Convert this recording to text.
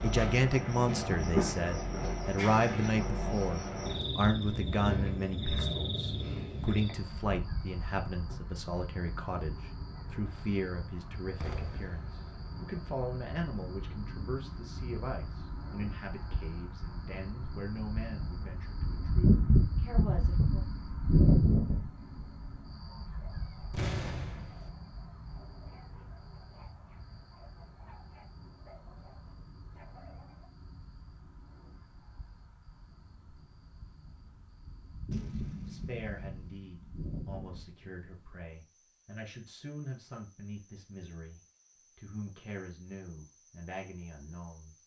A gigantic monster, they said, had arrived the night before, armed with a gun and many pistols, putting to flight the inhabitants of the solitary cottage, through fear of his terrific appearance. Who can follow an animal which can traverse the sea of ice, and inhabit caves and dens where no man would venture to intrude? Care was, of course, despair had indeed almost secured her prey, and I should soon have sunk beneath this misery, to whom care is new and agony unknown.